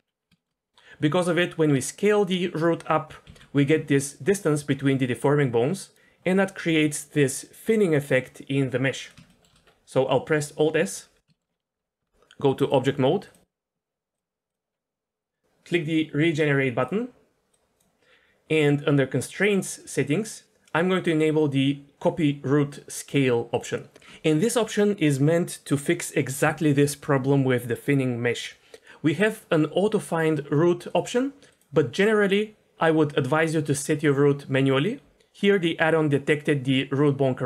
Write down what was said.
Because of it, when we scale the root up, we get this distance between the deforming bones, and that creates this thinning effect in the mesh. So I'll press Alt-S, go to Object Mode, click the Regenerate button, and under Constraints Settings, I'm going to enable the Copy Root Scale option. And this option is meant to fix exactly this problem with the thinning mesh. We have an auto-find root option, but generally I would advise you to set your root manually. Here the add-on detected the root bone